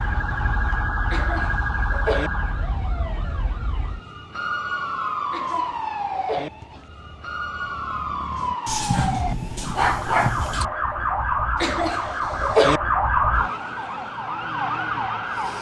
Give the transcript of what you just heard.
(no speech)